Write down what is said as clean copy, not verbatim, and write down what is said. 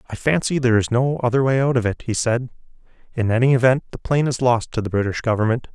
"I fancy there is no other way out of it," he said. "In any event, the plane is lost to the British government.